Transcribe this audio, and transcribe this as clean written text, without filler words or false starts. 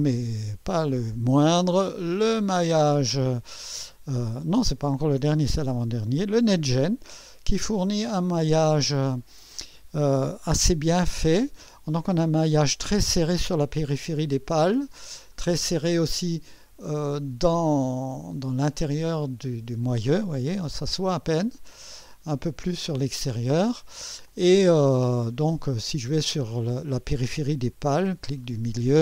Mais pas le moindre, le maillage, non c'est pas encore le dernier, c'est l'avant-dernier, le NetGen, qui fournit un maillage assez bien fait. Donc on a un maillage très serré sur la périphérie des pales, très serré aussi dans l'intérieur du moyeu, vous voyez, ça se voit à peine, un peu plus sur l'extérieur. Et donc si je vais sur la périphérie des pales, clic du milieu,